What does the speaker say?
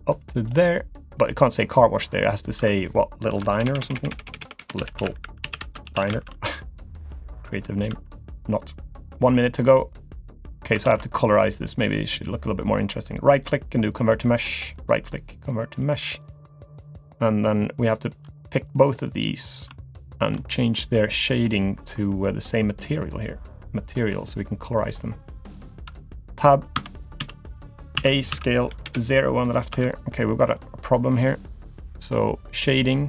up to there. But it can't say car wash there. It has to say, what, Little Diner or something? Little Diner. Creative name. Not. 1 minute to go. Okay, so I have to colorize this. Maybe it should look a little bit more interesting. Right click and do convert to mesh. Right click, convert to mesh. And then we have to pick both of these and change their shading to the same material here. Material, so we can colorize them. Tab. A scale 0 on the left here. Okay, we've got a problem here. So shading,